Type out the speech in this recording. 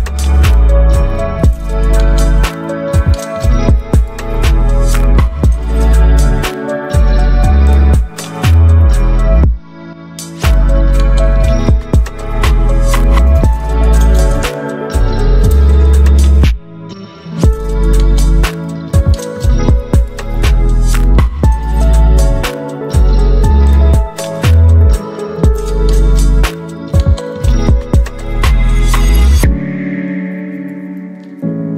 (no speech)